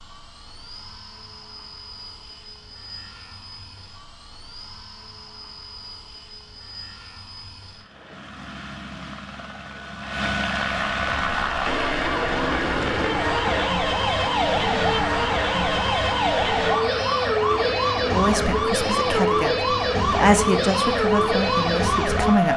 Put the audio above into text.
Roy spent Christmas at Cadogan, but as he had just recovered from an illness, he was coming up